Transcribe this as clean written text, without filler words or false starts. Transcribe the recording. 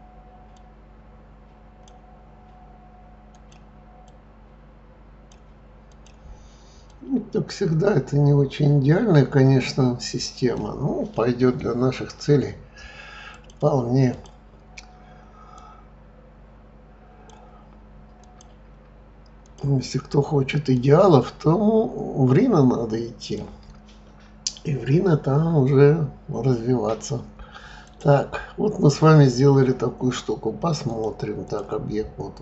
Ну, как всегда, это не очень идеальная, конечно, система, но пойдет для наших целей вполне. Если кто хочет идеалов, то в Рино надо идти. И в Рино там уже развиваться. Так, вот мы с вами сделали такую штуку. Посмотрим. Так, объект вот